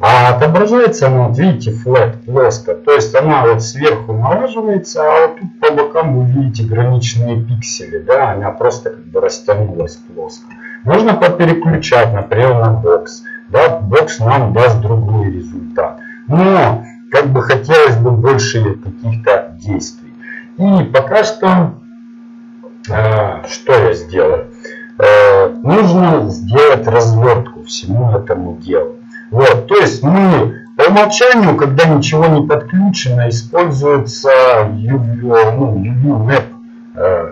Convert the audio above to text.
А отображается оно, вот видите, flat, плоско. То есть она вот сверху налаживается, а вот тут по бокам вы видите граничные пиксели, да, она просто как бы растянулась плоско. Можно попереключать, например, на бокс. Да, бокс нам даст другой результат. Но как бы хотелось бы больше каких-то действий. И пока что, что я сделаю? Нужно сделать развертку всему этому делу. Вот, то есть мы по умолчанию, когда ничего не подключено, используется UV-Map